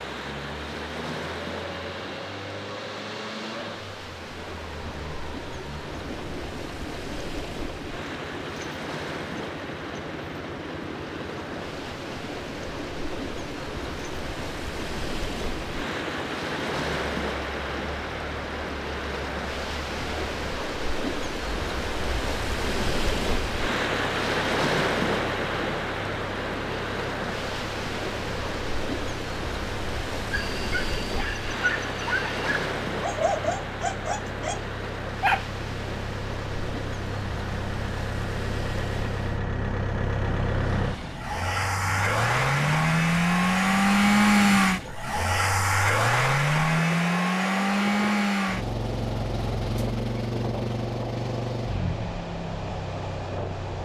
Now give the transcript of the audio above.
(no speech)